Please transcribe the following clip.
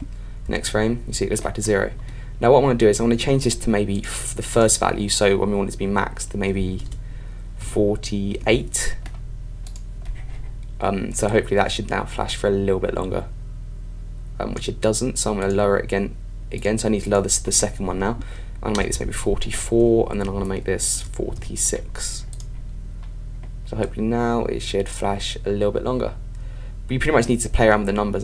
Next frame, you see it goes back to 0. Now what I want to do is I want to change this to maybe the first value, so when we want it to be maxed to maybe 48. So hopefully that should now flash for a little bit longer, which it doesn't, so I'm going to lower it again, so I need to lower this to the second one now. I'm going to make this maybe 44, and then I'm going to make this 46. So hopefully now it should flash a little bit longer. But you pretty much need to play around with the numbers